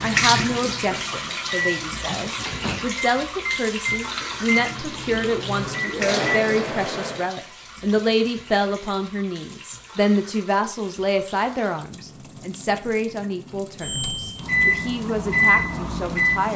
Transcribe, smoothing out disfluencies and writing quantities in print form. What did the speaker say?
"I have no objection," the lady says. With delicate courtesy, Lunete procured at once for her a very precious relic, and the lady fell upon her knees. Then the two vassals lay aside their arms, and separate on equal terms. "If he who has attacked you shall retire,"